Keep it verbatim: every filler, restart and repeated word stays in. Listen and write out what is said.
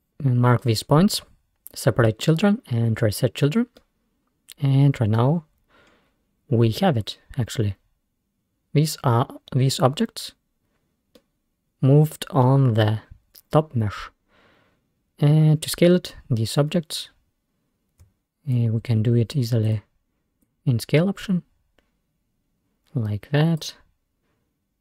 mark these points, separate children and reset children. And right now we have it actually. These are these objects moved on the top mesh. And to scale it, these objects, uh, we can do it easily in scale option, like that.